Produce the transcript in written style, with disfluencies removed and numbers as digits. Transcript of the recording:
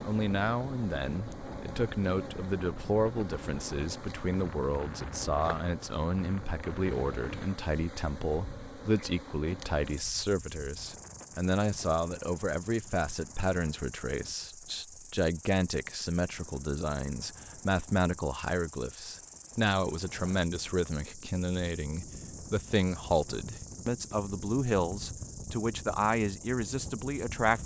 Only now and then it took note of the deplorable differences between the worlds it saw in its own impeccably ordered and tidy temple with its equally tidy servitors. And then I saw that over every facet patterns were traced, gigantic symmetrical designs, mathematical hieroglyphs. Now it was a tremendous rhythmic cannonading. The thing halted. Of the blue hills, to which the eye is irresistibly attracted.